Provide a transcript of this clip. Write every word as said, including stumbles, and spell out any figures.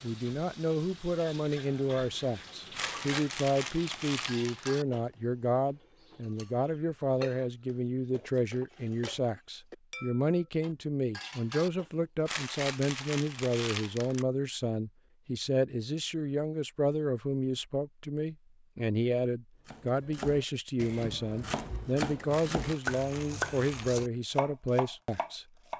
We do not know who put our money into our sacks. He replied, Peace be to you, fear not, your God and the God of your father has given you the treasure in your sacks. Your money came to me. When Joseph looked up and saw Benjamin his brother, his own mother's son, he said, Is this your youngest brother of whom you spoke to me? And he added, God be gracious to you, my son. Then because of his longing for his brother, he sought a place.